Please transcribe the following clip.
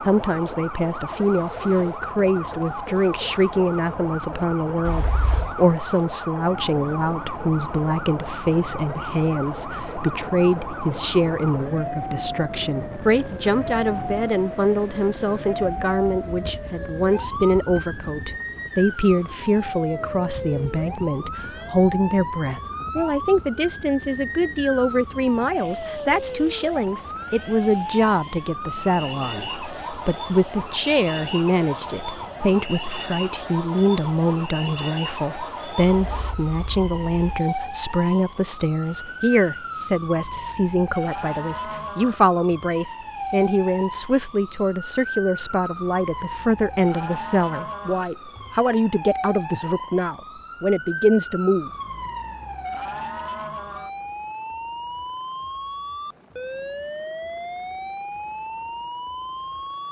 Sometimes they passed a female fury crazed with drink shrieking anathemas upon the world, or some slouching lout whose blackened face and hands betrayed his share in the work of destruction. Braith jumped out of bed and bundled himself into a garment which had once been an overcoat. They peered fearfully across the embankment, holding their breath. Well, I think the distance is a good deal over 3 miles. That's 2 shillings. It was a job to get the saddle on, but with the chair he managed it. Faint with fright, he leaned a moment on his rifle. Then, snatching the lantern, sprang up the stairs. "Here," said West, seizing Colette by the wrist. "You follow me, Braith." And he ran swiftly toward a circular spot of light at the further end of the cellar. "Why, how are you to get out of this rook now, when it begins to move?"